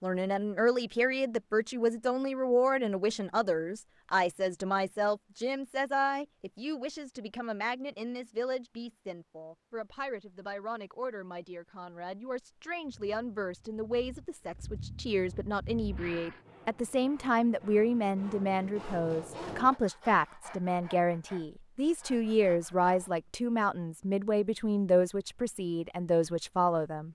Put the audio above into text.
Learning at an early period that virtue was its only reward and a wish in others, I says to myself, Jim, says I, if you wishes to become a magnate in this village, be sinful. For a pirate of the Byronic order, my dear Conrad, you are strangely unversed in the ways of the sex which cheers but not inebriate. At the same time that weary men demand repose, accomplished facts demand guarantee. These 2 years rise like 2 mountains midway between those which precede and those which follow them.